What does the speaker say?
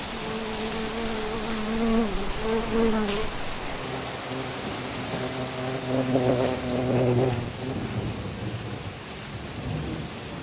(no speech)